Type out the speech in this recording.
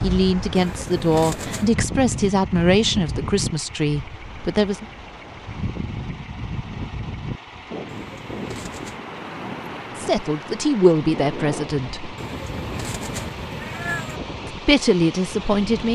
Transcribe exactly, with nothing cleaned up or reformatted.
He leaned against the door and expressed his admiration of the Christmas tree, but there was... settled that he will be their president. Bitterly disappointed me.